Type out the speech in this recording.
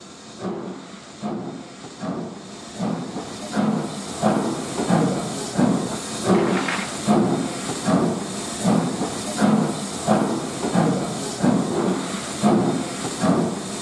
(no speech)